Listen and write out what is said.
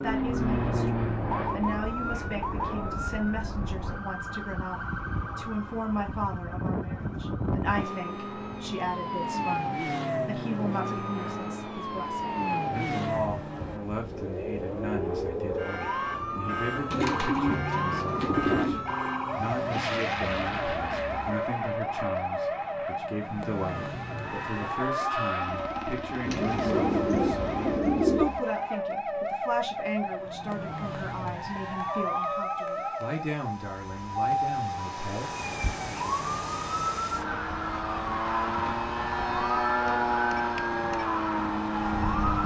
That is my history, and now you must beg the king to send messengers at once to Granada, to inform my father of our marriage. And I think," she added with a smile, "that he will not refuse us his blessing." Ah, I loved and hated none as I did her, and he vividly pictured to himself the passion, not as he had felt in the past, with nothing but her charms, which gave him delight, but for the first time picturing to himself her soul. He spoke without thinking, but the flash of anger which started from her eyes made him feel uncomfortable. "Lie down, darling, lie down, my pet."